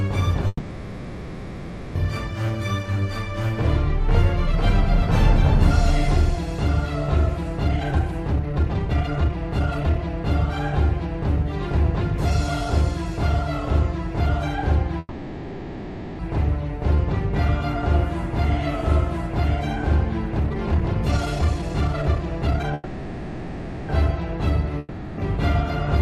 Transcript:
(no speech)